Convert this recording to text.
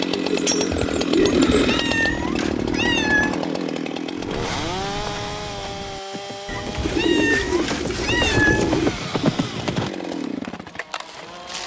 (no speech)